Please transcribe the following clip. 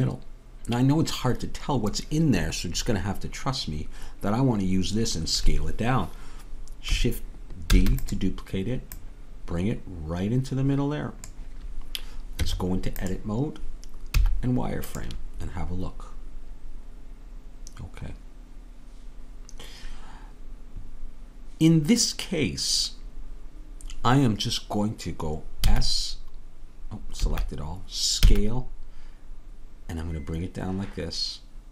middle. Now I know it's hard to tell what's in there, so you're just going to have to trust me that I want to use this and scale it down. Shift D to duplicate it, bring it right into the middle there. Let's go into edit mode and wireframe and have a look. Okay. In this case, I am just going to go select it all, scale, and I'm going to bring it down like this.